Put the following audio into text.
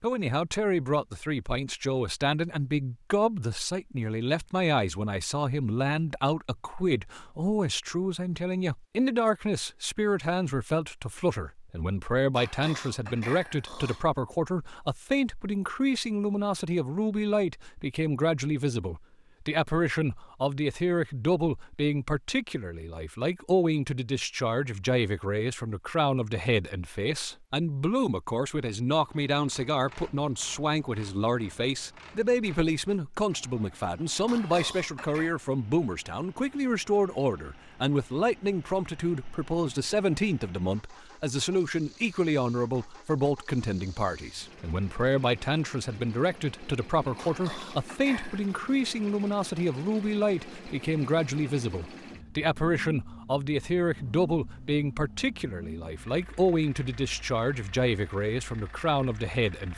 Oh, anyhow, Terry brought the 3 pints Joe was standing, and begob, the sight nearly left my eyes when I saw him land out a quid. Oh, as true as I'm telling you. In the darkness, spirit hands were felt to flutter, and when prayer by tantras had been directed to the proper quarter, a faint but increasing luminosity of ruby light became gradually visible, the apparition of the etheric double being particularly lifelike owing to the discharge of Jaivic rays from the crown of the head and face. And Bloom, of course, with his knock-me-down cigar putting on swank with his lordy face. The baby policeman, Constable McFadden, summoned by special courier from Boomerstown, quickly restored order, and with lightning promptitude proposed the 17th of the month as a solution equally honourable for both contending parties. And when prayer by tantras had been directed to the proper quarter, a faint but increasing luminosity of ruby light became gradually visible, the apparition of the etheric double being particularly lifelike owing to the discharge of Jaivic rays from the crown of the head and